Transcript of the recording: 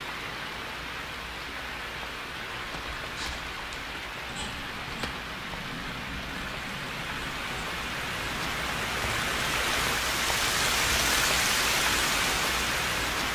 (no speech)